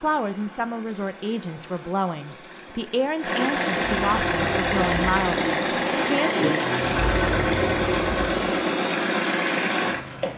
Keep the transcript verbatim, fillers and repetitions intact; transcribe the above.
Flowers and summer resort agents were blowing. The Aaron's answers to Lawson were blowing mildly. Fancy